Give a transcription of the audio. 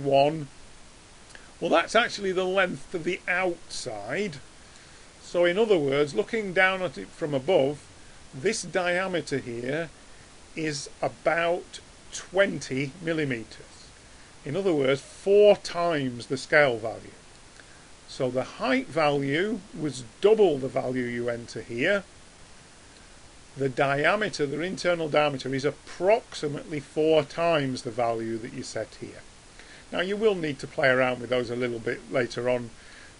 1. Well, that's actually the length of the outside. So in other words, looking down at it from above, this diameter here is about 20 millimeters. In other words, 4 times the scale value. So the height value was double the value you enter here. The diameter, the internal diameter, is approximately 4 times the value that you set here. Now you will need to play around with those a little bit later on